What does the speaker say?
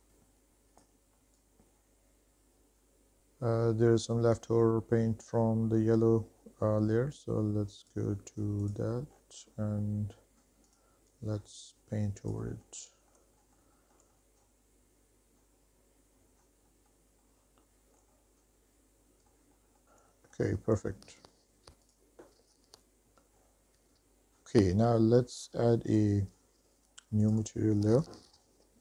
There is some leftover paint from the yellow layer, so let's go to that and let's paint over it. Okay, perfect. Okay, now let's add a new material layer.